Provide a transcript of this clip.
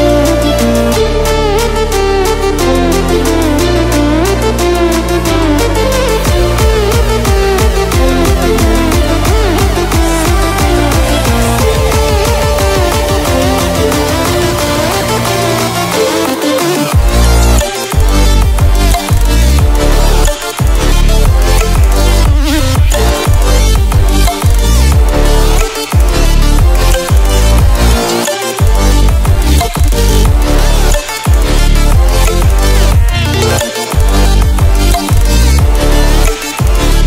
(no speech)